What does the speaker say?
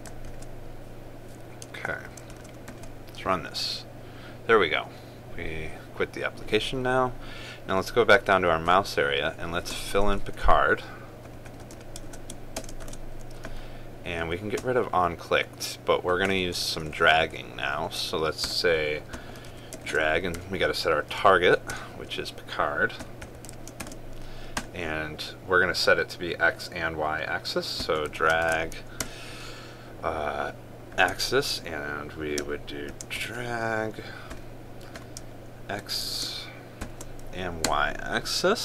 Okay. Let's run this. There we go. We quit the application now. Now let's go back down to our mouse area and let's fill in Picard. And we can get rid of onClicked, but we're going to use some dragging now. So let's say drag, and we got to set our target, which is Picard. And we're going to set it to be X and Y axis. So drag axis, and we would do drag X and Y axis.